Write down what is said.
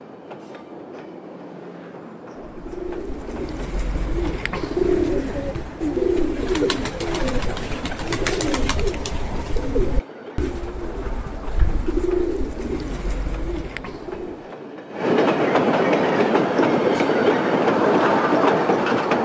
(no speech)